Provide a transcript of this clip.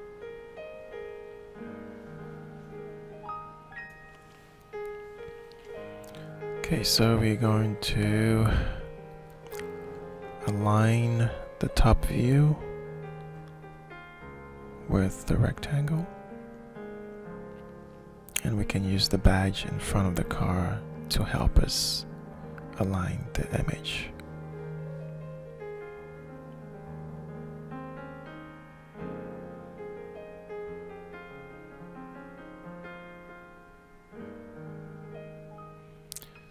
Okay, so we're going to align the top view with the rectangle, and we can use the badge in front of the car to help us align the image.